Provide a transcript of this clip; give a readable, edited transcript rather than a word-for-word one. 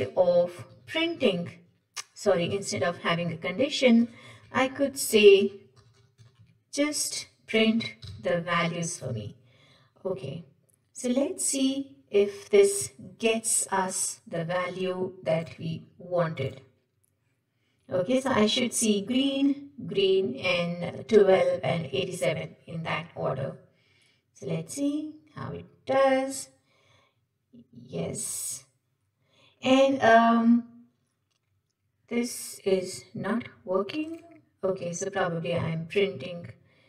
of printing, instead of having a condition, I could say just print the values for me. Okay, so let's see if this gets us the value that we wanted. Okay, so I should see green, and 12 and 87 in that order. So let's see how it does. Yes, and this is not working. Okay, so probably I'm printing